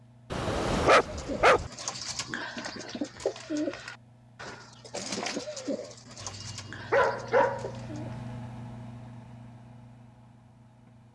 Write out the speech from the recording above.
(no speech)